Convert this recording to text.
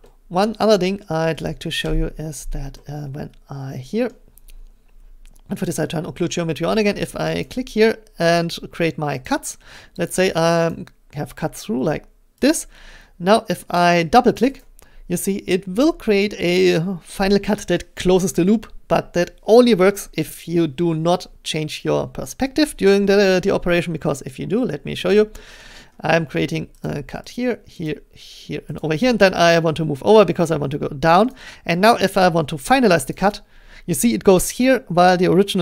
One other thing I'd like to show you is that when I here, and for this I turn occlude geometry on again, if I click here and create my cuts, let's say I have cut through like this. Now if I double click, you see it will create a final cut that closes the loop, but that only works if you do not change your perspective during the operation, because if you do, let me show you. I'm creating a cut here, here, here, and over here, and then I want to move over because I want to go down. And now if I want to finalize the cut, you see it goes here while the original